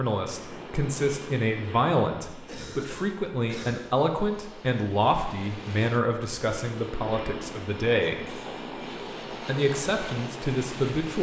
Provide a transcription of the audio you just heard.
journalist consist in a violent, but frequently an eloquent and lofty manner of discussing the politics of the day; and the exceptions to this habitual